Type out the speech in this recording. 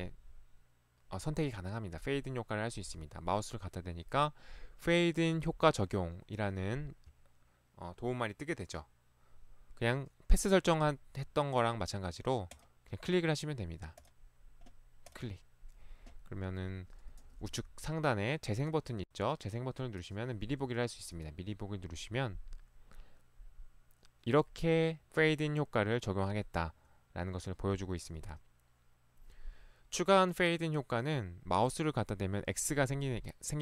선택이 가능합니다. 페이드인 효과를 할 수 있습니다. 마우스를 갖다 대니까 페이드인 효과 적용이라는 도움말이 뜨게 되죠. 그냥 패스 설정했던 거랑 마찬가지로 그냥 클릭을 하시면 됩니다. 클릭. 그러면은 우측 상단에 재생 버튼이 있죠. 재생 버튼을 누르시면 미리 보기를 할 수 있습니다. 미리 보기를 누르시면 이렇게 페이드인 효과를 적용하겠다라는 것을 보여주고 있습니다. 추가한 페이드인 효과는 마우스를 갖다 대면 X가 생기게